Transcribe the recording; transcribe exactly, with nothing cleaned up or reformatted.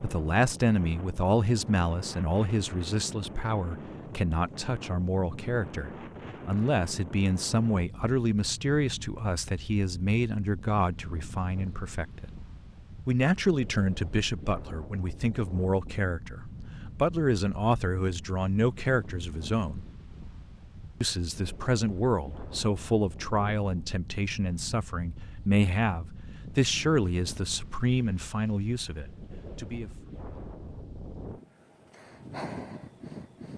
But the last enemy, with all his malice and all his resistless power, cannot touch our moral character, unless it be in some way utterly mysterious to us that he is made under God to refine and perfect it. We naturally turn to Bishop Butler when we think of moral character. Butler is an author who has drawn no characters of his own. He uses this present world, so full of trial and temptation and suffering, may have. This surely is the supreme and final use of it, to be a